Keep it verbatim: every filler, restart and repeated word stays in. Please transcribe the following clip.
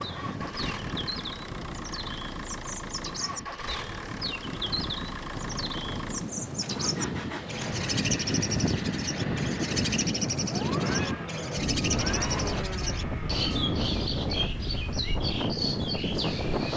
(no speech)